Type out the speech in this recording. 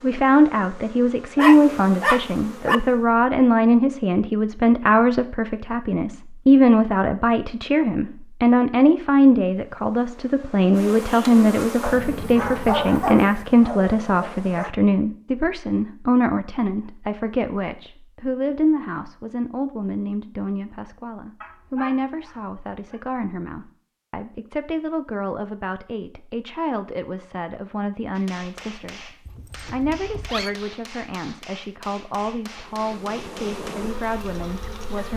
We found out that he was exceedingly fond of fishing, that with a rod and line in his hand he would spend hours of perfect happiness, even without a bite to cheer him. And on any fine day that called us to the plain, we would tell him that it was a perfect day for fishing and ask him to let us off for the afternoon. The person, owner or tenant, I forget which, who lived in the house was an old woman named Doña Pascuala, whom I never saw without a cigar in her mouth, except a little girl of about 8, a child, it was said, of one of the unmarried sisters. I never discovered which of her aunts, as she called all these tall, white-faced, heavy-browed women, was her